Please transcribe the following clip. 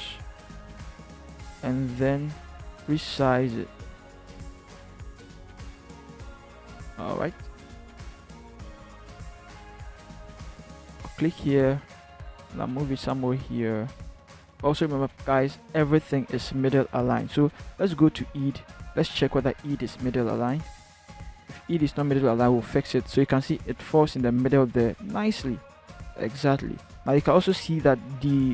and then resize it. Alright, click here, now move it somewhere here. Also remember guys, everything is middle aligned. So let's go to ETH. Let's check whether ETH is middle aligned. If ETH is not middle aligned, we'll fix it. So you can see it falls in the middle there nicely. Exactly. Now you can also see that the